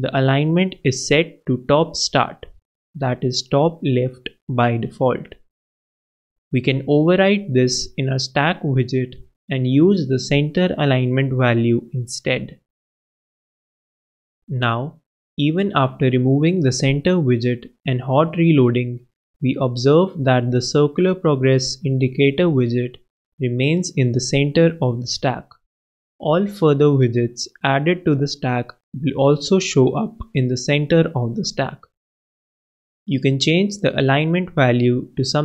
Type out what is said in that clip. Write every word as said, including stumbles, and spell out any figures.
The alignment is set to top start, that is top left by default. We can override this in our stack widget and use the center alignment value instead. Now, even after removing the center widget and hot reloading, we observe that the circular progress indicator widget remains in the center of the stack. All further widgets added to the stack will also show up in the center of the stack. You can change the alignment value to something